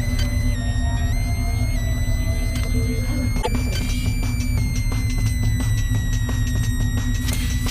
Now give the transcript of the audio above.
(no speech)